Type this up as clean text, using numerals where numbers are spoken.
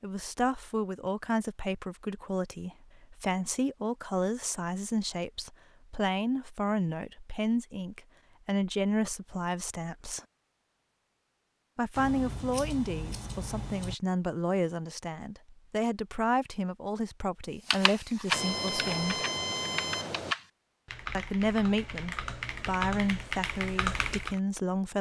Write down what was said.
It was stuffed full with all kinds of paper of good quality, fancy, all colours, sizes and shapes, plain, foreign note, pens, ink, and a generous supply of stamps. By finding a flaw in deeds, or something which none but lawyers understand, they had deprived him of all his property and left him to sink or swim. I could never meet them. Byron, Thackeray, Dickens, Longfellow,